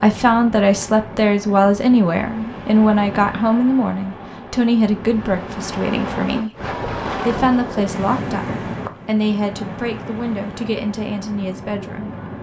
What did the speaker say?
I found that I slept there as well as anywhere, and when I got home in the morning, Tony had a good breakfast waiting for me. They found the place locked up, and they had to break the window to get into Antonia's bedroom.